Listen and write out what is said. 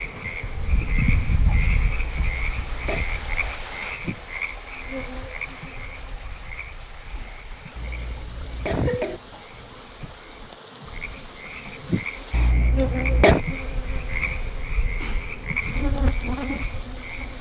(no speech)